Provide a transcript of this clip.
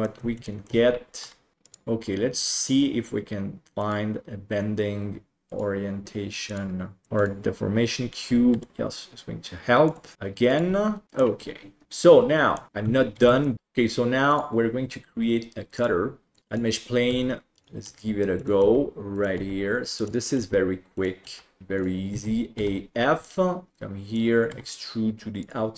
what we can get. Okay, let's see if we can find a bending orientation or deformation cube. Yes, it's going to help again. Okay, so now I'm not done. Okay, so now we're going to create a cutter and mesh plane. Let's give it a go right here. So this is very quick, very easy. AF, come here, extrude to the outside.